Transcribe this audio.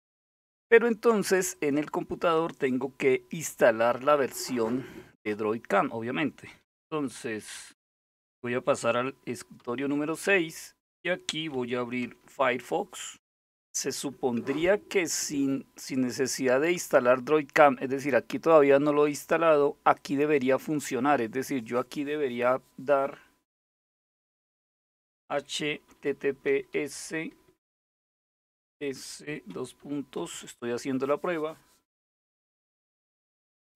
Pero entonces en el computador tengo que instalar la versión de DroidCam, obviamente. Entonces voy a pasar al escritorio número 6 y aquí voy a abrir Firefox. Se supondría que sin necesidad de instalar DroidCam, es decir, aquí todavía no lo he instalado, aquí debería funcionar. Es decir, yo aquí debería dar https estoy haciendo la prueba,